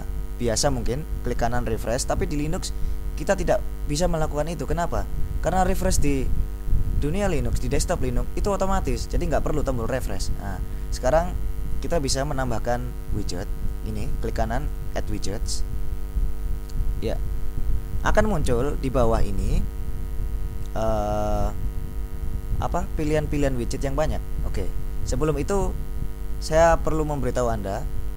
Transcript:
biasa mungkin klik kanan refresh, tapi di Linux kita tidak bisa melakukan itu. Kenapa? Karena refresh di dunia Linux, di desktop Linux itu otomatis, jadi nggak perlu tombol refresh. Nah, sekarang kita bisa menambahkan widget. Ini klik kanan add widgets. Ya, akan muncul di bawah ini pilihan-pilihan widget yang banyak. Oke, sebelum itu saya perlu memberitahu Anda